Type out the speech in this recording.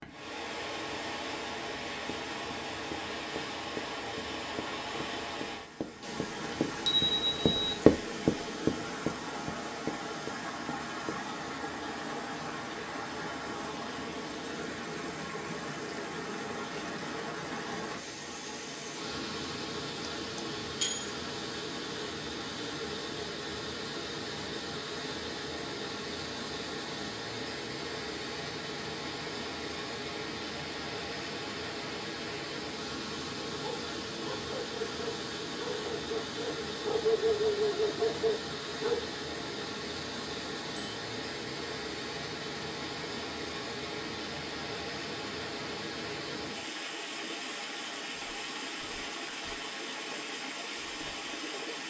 (no speech)